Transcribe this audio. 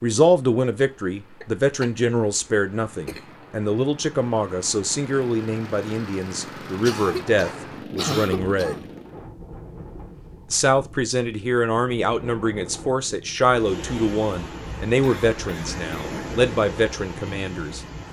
Resolved to win a victory, the veteran generals spared nothing, and the little Chickamauga, so singularly named by the Indians the River of Death, was running red. The South presented here an army outnumbering its force at Shiloh 2-1, and they were veterans now, led by veteran commanders.